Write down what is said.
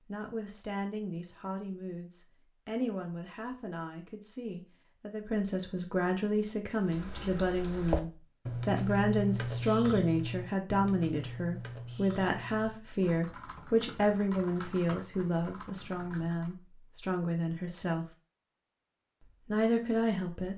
Notwithstanding these haughty moods, anyone with half an eye could see that the Princess was gradually succumbing to the budding woman, that Brandon's stronger nature had dominated her with that half fear which every woman feels who loves a strong man, stronger than herself. Neither could I help it.